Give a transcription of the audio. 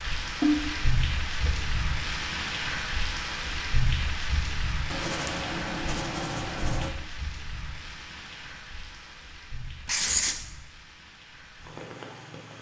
(no speech)